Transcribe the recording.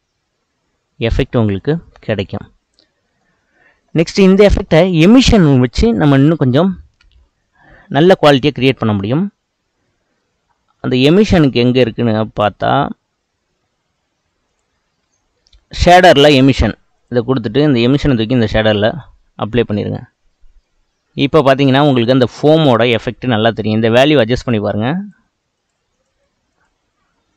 Effect உங்களுக்கு கிடைக்கும். Next இந்த எஃபெக்டை எமிஷன் வச்சு நம்ம இன்னும் கொஞ்சம் நல்ல குவாலிட்டியை க்ரியேட் பண்ண முடியும். அந்த எமிஷனுக்கு எங்கே இருக்குன்னு பார்த்தா ஷேடரில் எமிஷன் இதை கொடுத்துட்டு இந்த எமிஷனை தூக்கி இந்த ஷேடரில் அப்ளை பண்ணிடுங்க. இப்போ பார்த்தீங்கன்னா உங்களுக்கு அந்த ஃபோமோட எஃபெக்ட் நல்லா தெரியும். இந்த வேல்யூ அட்ஜஸ்ட் பண்ணி பாருங்கள்.